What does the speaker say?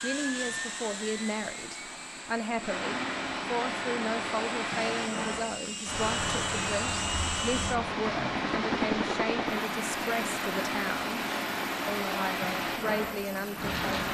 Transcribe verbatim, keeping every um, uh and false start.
Many years before he had married, unhappily, for through no fault or failing of his own, his wife took to drink, left off work, and became a shame and a disgrace to the town. All the highway, bravely and uncontrolled.